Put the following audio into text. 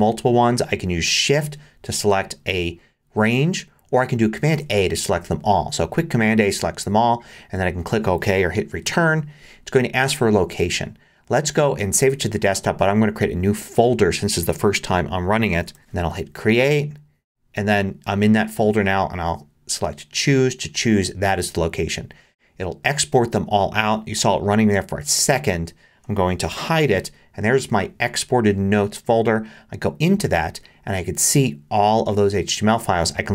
multiple ones I can use Shift to select a range, or I can do Command A to select them all. So a quick Command A selects them all, and then I can click OK or hit Return. It's going to ask for a location. Let's go and save it to the desktop, but I'm going to create a new folder since this is the first time I'm running it. And then I'll hit Create, and then I'm in that folder now, and I'll select Choose to choose that as the location. It'll export them all out. You saw it running there for a second. I'm going to hide it, and there's my exported notes folder. I go into that and I can see all of those HTML files. I can